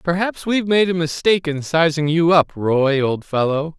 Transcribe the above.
Perhaps we've made a mistake in sizing you up, Roy, old fellow.